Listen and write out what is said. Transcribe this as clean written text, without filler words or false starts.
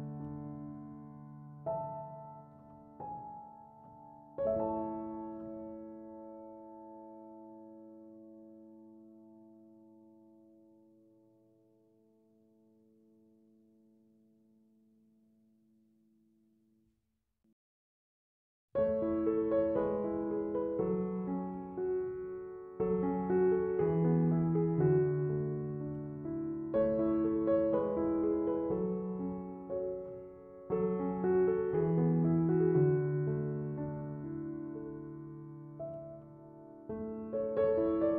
(no speech)